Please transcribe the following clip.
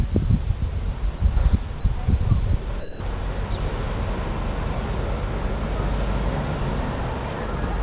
(no speech)